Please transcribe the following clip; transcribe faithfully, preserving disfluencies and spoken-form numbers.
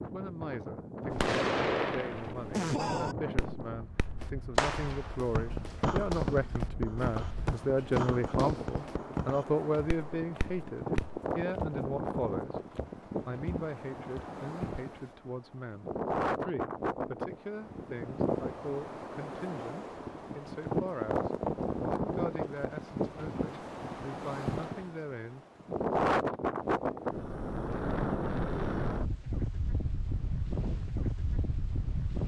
What a miser. Thinks of getting money. Ambitious man. Thinks of nothing but glory. They are not reckoned to be mad, because they are generally harmful, and are thought worthy of being hated, here and in what follows. I mean by hatred, only hatred towards men. three. Particular things I call contingent, in so far as, regarding their essence only, we find nothing therein